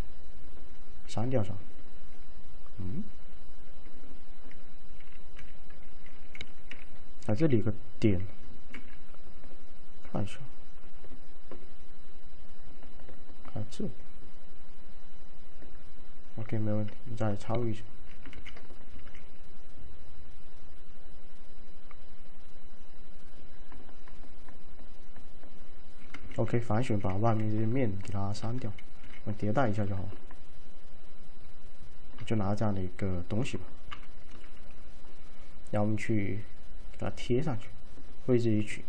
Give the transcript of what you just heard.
删掉上。这里有个点，看一下，看这 ，OK， 没问题，你再抄一下。OK， 反选把外面这些面给它删掉，我迭代一下就好。就拿这样的一个东西吧，然后我们去。把它贴上去，位置一取，